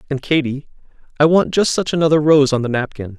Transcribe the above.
And Katie, I want just such another rose on the napkin.